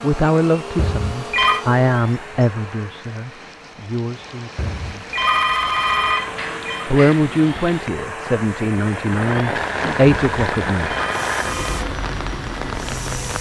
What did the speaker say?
With our love to some, I am ever dear sir, yours sincerely. Palermo, June 20th, 1799, 8 o'clock at night.